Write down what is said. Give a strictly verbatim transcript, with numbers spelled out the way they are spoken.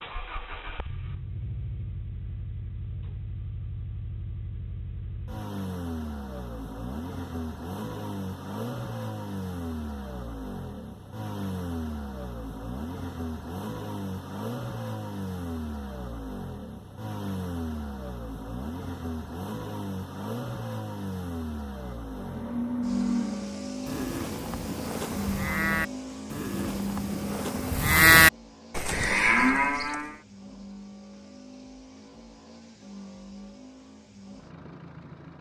(no speech)